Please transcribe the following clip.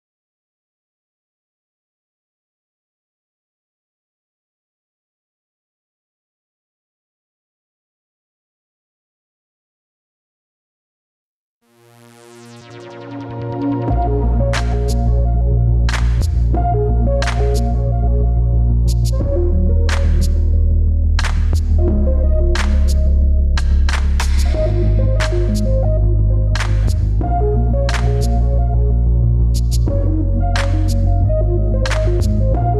(no speech)